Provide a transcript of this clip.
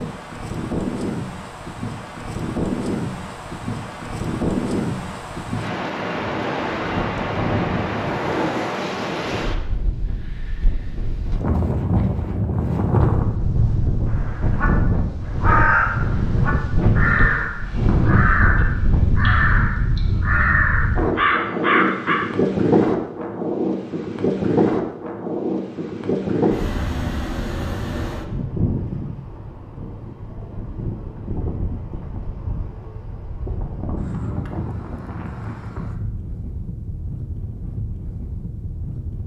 (no speech)